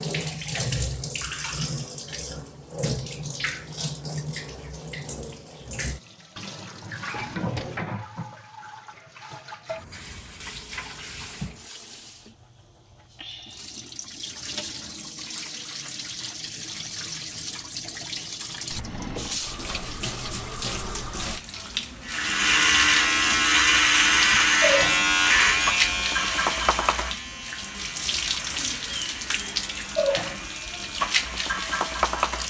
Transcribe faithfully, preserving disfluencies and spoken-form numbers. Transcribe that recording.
(no speech)